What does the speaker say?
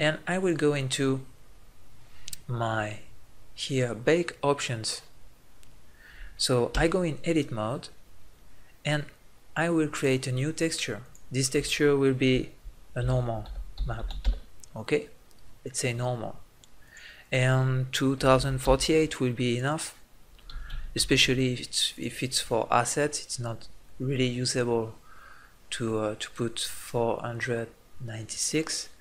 and I will go into my here bake options. So I go in edit mode and I will create a new texture. This texture will be a normal map. Okay, let's say normal, and 2048 will be enough, especially if it's for assets. It's not really usable to put 496.